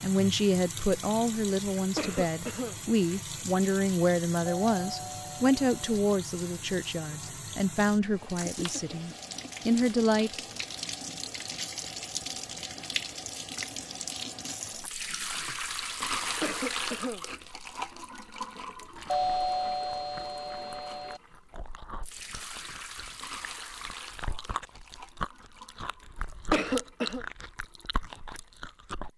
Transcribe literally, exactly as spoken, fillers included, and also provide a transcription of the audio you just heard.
and when she had put all her little ones to bed, we, wondering where the mother was, went out towards the little churchyard and found her quietly sitting. In her delight,